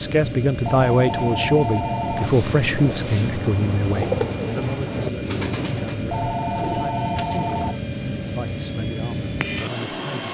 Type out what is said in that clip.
scarce begun to die away towards Shoreby before fresh hoofs came echoing in their wake. The moment was only down the road, this time using a single rifle, despite his splendid armour, and a tidy